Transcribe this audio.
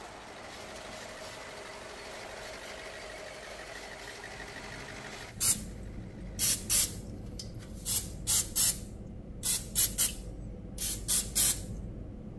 (no speech)